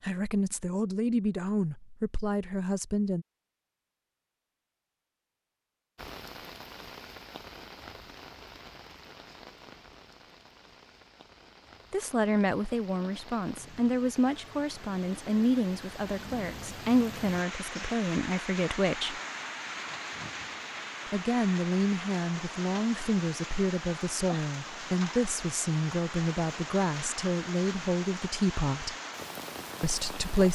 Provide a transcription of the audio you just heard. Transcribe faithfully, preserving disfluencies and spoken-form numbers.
I reckon it's the old lady be down, replied her husband, and This letter met with a warm response, and there was much correspondence and meetings with other clerics, Anglican or Episcopalian, I forget which. Again the lean hand with long fingers appeared above the soil, and this was seen groping about the grass till it laid hold of the teapot. To place